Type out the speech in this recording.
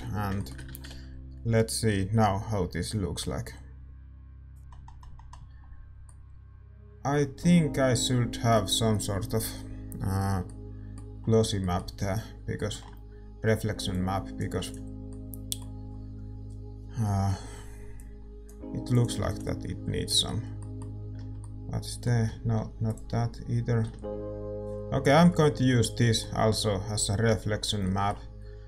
and let's see now how this looks like. I think I should have some sort of glossy map there, because reflection map, because it looks like that it needs some. What's there? No, not that either. Okay, I'm going to use this also as a reflection map.